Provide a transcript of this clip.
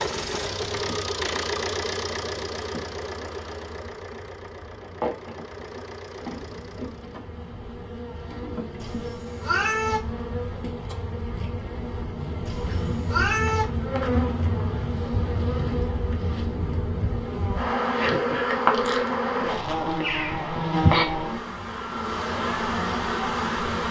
(no speech)